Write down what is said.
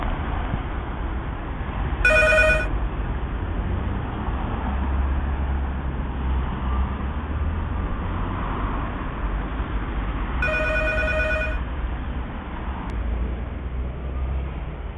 (no speech)